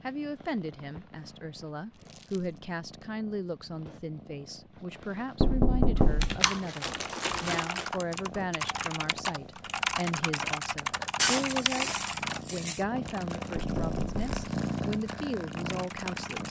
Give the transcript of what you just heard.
"Have you offended him?" asked Ursula, who had cast kindly looks on the thin face, which perhaps reminded her of another, now forever banished from our sight, and his also. "Where was I?" "When Guy found the first robin's nest, when the field was all cowslips,